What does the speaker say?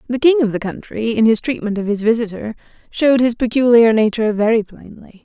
The king of the country, in his treatment of his visitor, showed his peculiar nature very plainly.